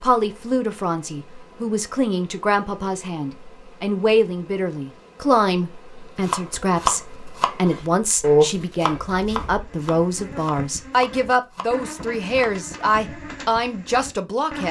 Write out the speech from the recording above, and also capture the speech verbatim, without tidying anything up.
Polly flew to Francie, who was clinging to Grandpapa's hand and wailing bitterly. "Climb," answered Scraps, and at once she began climbing up the rows of bars. "I give up those three hairs. I, I'm just a blockhead."